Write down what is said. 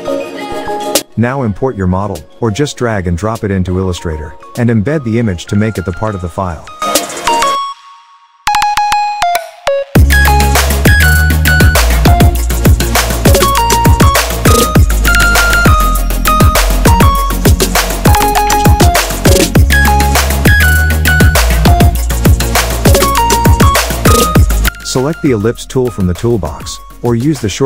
Now import your model, or just drag and drop it into Illustrator, and embed the image to make it the part of the file. Select the ellipse tool from the toolbox, or use the